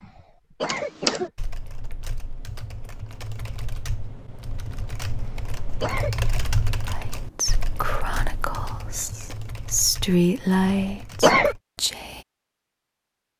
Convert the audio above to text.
Chronicles Streetlight.